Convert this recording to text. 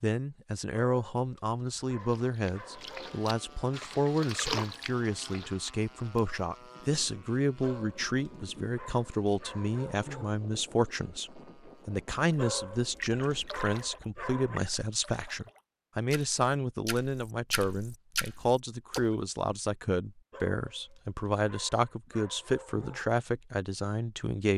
Then, as an arrow hummed ominously above their heads, the lads plunged forward and screamed furiously to escape from bowshot. This agreeable retreat was very comfortable to me after my misfortunes, and the kindness of this generous prince completed my satisfaction. I made a sign with the linen of my turban, and called to the crew as loud as I could, bearers, and provided a stock of goods fit for the traffic I designed to engage